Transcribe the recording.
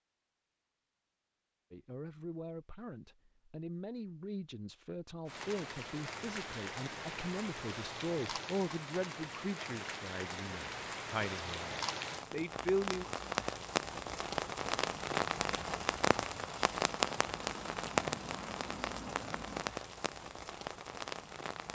are everywhere apparent, and in many regions fertile fields have been physically and economically destroyed. Oh, the dreadful creatures, cried Lena, hiding her eyes. They fill me.